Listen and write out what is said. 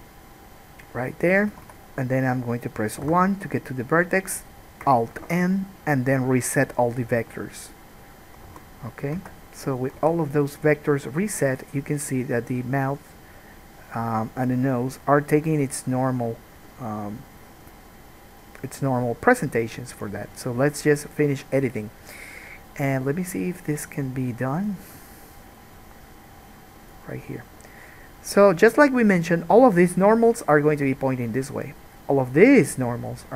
right there, and then I'm going to press 1 to get to the vertex, Alt N, and then reset all the vectors. Okay, so with all of those vectors reset, you can see that the mouth and the nose are taking its normal presentations for that. So let's just finish editing, and let me see if this can be done right here. So just like we mentioned, all of these normals are going to be pointing this way. All of these normals